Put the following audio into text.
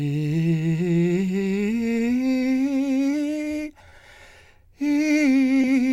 (no speech)